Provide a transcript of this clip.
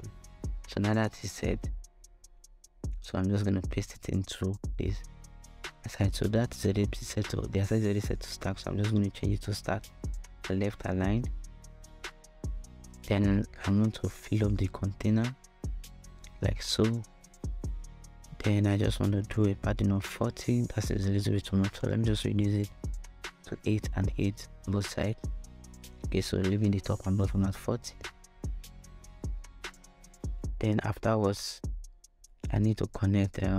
So now that is set, so I'm just going to paste it into this aside. So that is already set to the aside is already set to stack, so I'm just going to change it to start the left align. Then I'm going to fill up the container like so. Then I just want to do a padding of 40. That is a little bit too much, so let me just reduce it to 8 and 8 both sides. Okay, so leaving the top and bottom at 40. Then afterwards I need to connect